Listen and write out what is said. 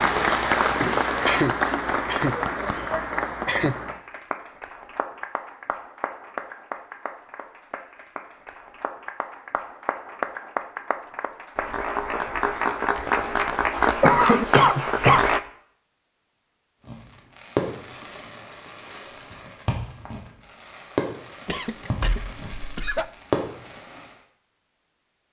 (no speech)